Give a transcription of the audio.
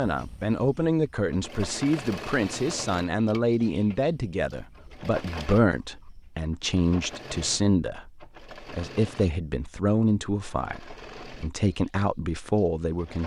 up and opening the curtains perceived the prince, his son, and the lady in bed together, but burnt and changed to cinder, as if they had been thrown into a fire and taken out before they were consumed.